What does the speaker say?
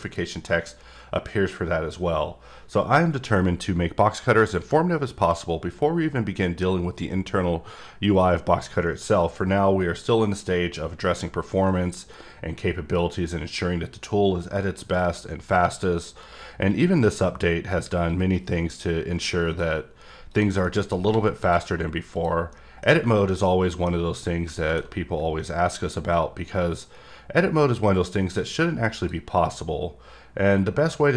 notification text appears for that as well. So I am determined to make Boxcutter as informative as possible before we even begin dealing with the internal UI of Boxcutter itself. For now, we are still in the stage of addressing performance and capabilities and ensuring that the tool is at its best and fastest. And even this update has done many things to ensure that things are just a little bit faster than before. Edit mode is always one of those things that people always ask us about, because edit mode is one of those things that shouldn't actually be possible. And the best way